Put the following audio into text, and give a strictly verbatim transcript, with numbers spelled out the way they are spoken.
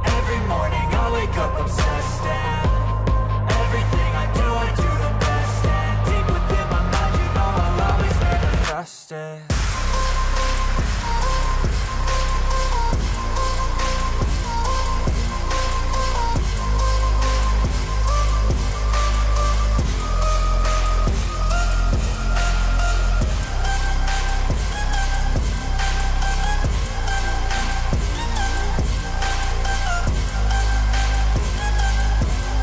Every morning I wake up obsessed, and everything I do, I do the best. And deep within my mind, you know I'll always manifest it.